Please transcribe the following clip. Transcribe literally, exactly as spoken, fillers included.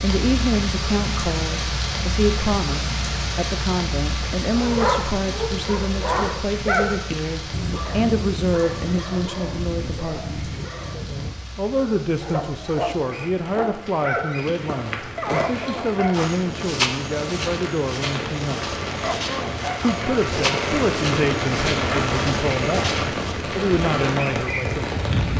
In the evening the Count called, as he had promised, at the convent, and Emily was surprised to perceive a mixture of playful ridicule and of reserve in his mention of the north apartment. Although the distance was so short, he had hired a fly from the Red Lion, and fifty-seven women and children were gathered by the door when he came up. He could have said, "Puritan's age and texture will be called that," but he would not annoy her by saying so.